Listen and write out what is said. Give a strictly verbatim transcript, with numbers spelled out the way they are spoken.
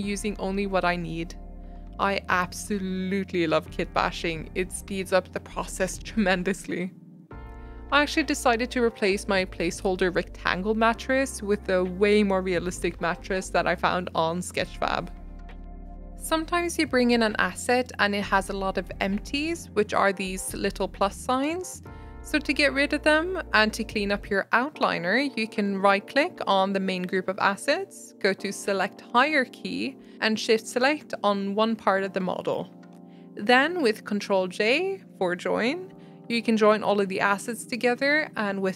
using only what I need. I absolutely love kit bashing. It speeds up the process tremendously. I actually decided to replace my placeholder rectangle mattress with a way more realistic mattress that I found on Sketchfab. Sometimes you bring in an asset and it has a lot of empties, which are these little plus signs. So to get rid of them and to clean up your outliner, you can right click on the main group of assets, go to select hierarchy and shift select on one part of the model. Then with control J for join, you can join all of the assets together, and with